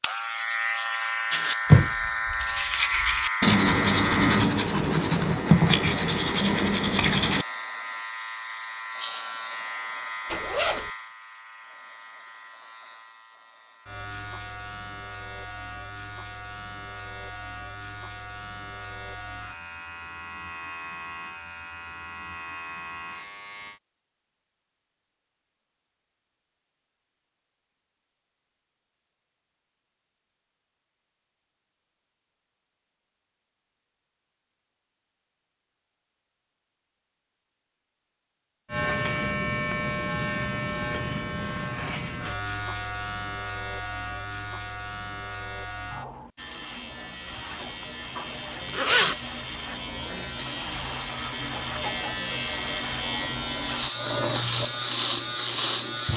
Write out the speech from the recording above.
(no speech)